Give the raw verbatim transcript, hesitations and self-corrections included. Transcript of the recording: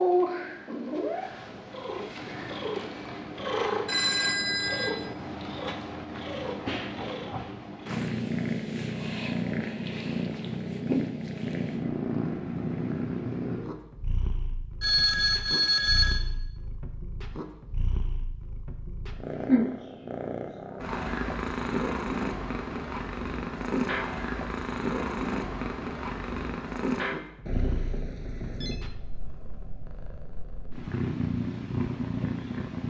(no speech)